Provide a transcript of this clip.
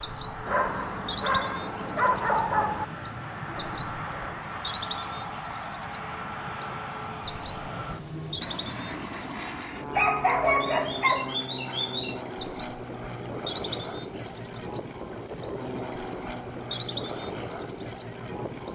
(no speech)